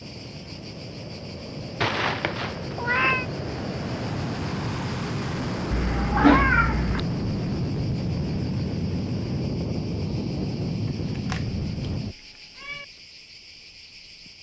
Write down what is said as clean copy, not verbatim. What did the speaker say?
(no speech)